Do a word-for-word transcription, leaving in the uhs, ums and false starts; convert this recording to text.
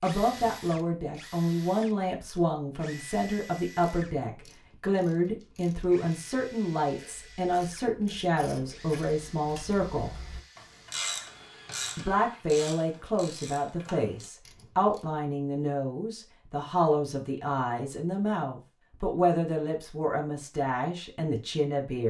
Above that lower deck, only one lamp swung from the center of the upper deck, glimmered in through uncertain lights and uncertain shadows over a small circle. Black veil lay close about the face, outlining the nose, the hollows of the eyes, and the mouth. But whether the lips wore a mustache and the chin a beard,